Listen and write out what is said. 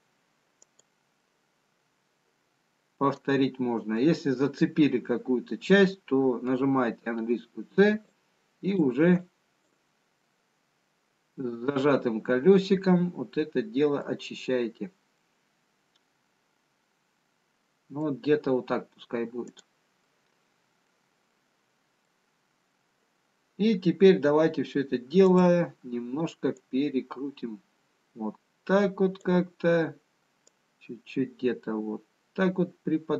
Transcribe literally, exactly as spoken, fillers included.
повторить можно. Если зацепили какую-то часть, то нажимаете английскую C и уже с зажатым колесиком вот это дело очищаете. Ну вот где-то вот так пускай будет. И теперь давайте все это дело немножко перекрутим. Вот так вот как-то. Чуть-чуть где-то вот так вот приподнимем.